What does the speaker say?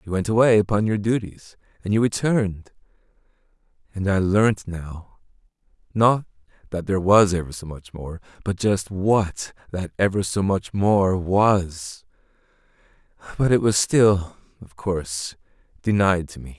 You went away upon your duties, and you returned. And I learnt now, not that there was ever so much more, but just what that ever so much more was. But it was still, of course, denied to me.